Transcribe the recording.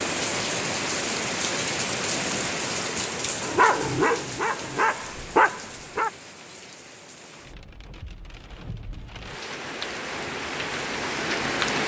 (no speech)